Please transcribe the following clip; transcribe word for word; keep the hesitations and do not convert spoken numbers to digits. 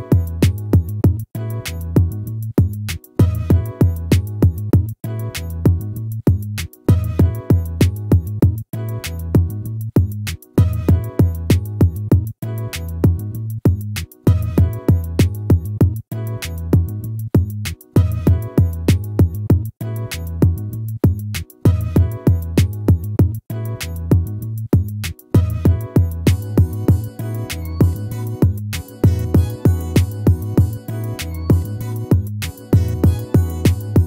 (no speech)